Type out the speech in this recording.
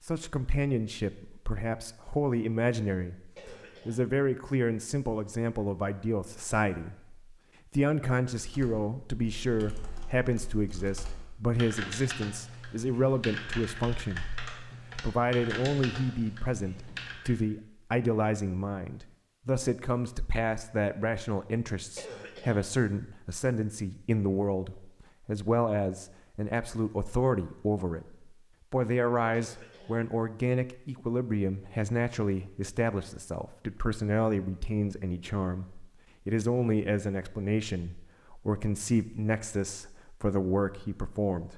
Such companionship, perhaps wholly imaginary, is a very clear and simple example of ideal society. The unconscious hero, to be sure, happens to exist, but his existence is irrelevant to his function, provided only he be present to the idealizing mind. Thus it comes to pass that rational interests have a certain ascendancy in the world, as well as an absolute authority over it, for they arise where an organic equilibrium has naturally established itself. If personality retains any charm, it is only as an explanation or conceived nexus for the work he performed.